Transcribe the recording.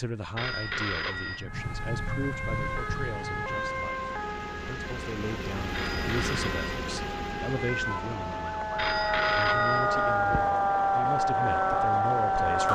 consider the high ideal of the Egyptians, as proved by their portrayals of a just life, principles they laid down for the basis of ethics, the elevation of women, and humanity in war. We must admit that their moral place